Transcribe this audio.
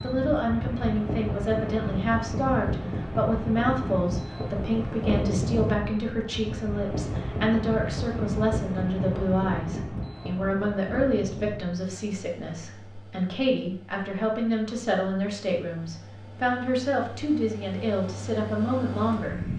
The little uncomplaining thing was evidently half-starved, but with the mouthfuls, the pink began to steal back into her cheeks and lips, and the dark circles lessened under the blue eyes. They were among the earliest victims of seasickness, and Katie, after helping them to settle in their staterooms, found herself too dizzy and ill to sit up a moment longer.